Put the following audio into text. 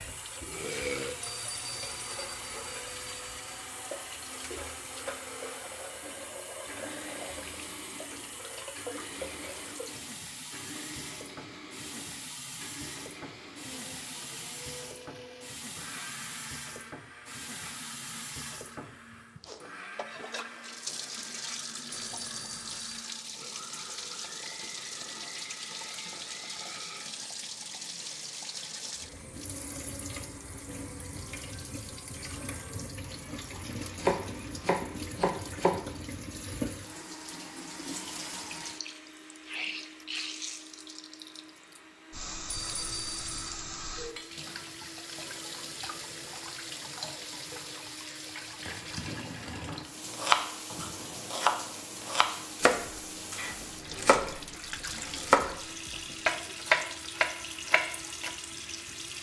(no speech)